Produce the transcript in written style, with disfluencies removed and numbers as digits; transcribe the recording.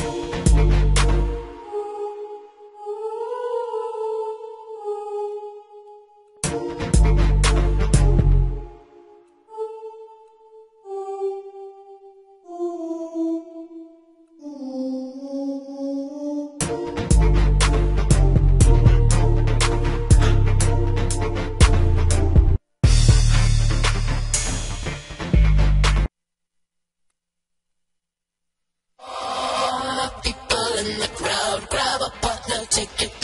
In the crowd, grab a partner, take it.